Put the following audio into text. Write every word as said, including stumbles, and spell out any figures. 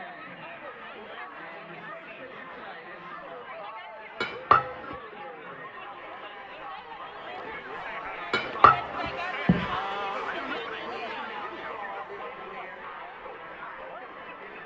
(no speech)